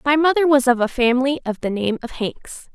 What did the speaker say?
My mother was of a family of the name of Hanks.